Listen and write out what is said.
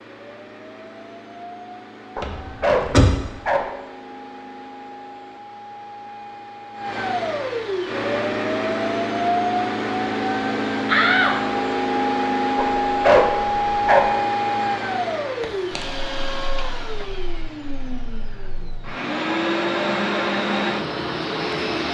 (no speech)